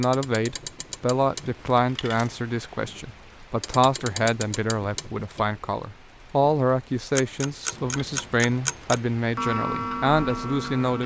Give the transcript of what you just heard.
not evade, Bella declined to answer this question, but tossed her head and bit her lip with a fine color. All her accusations of Mrs. Vrain had been made generally, and, as Lucy noted,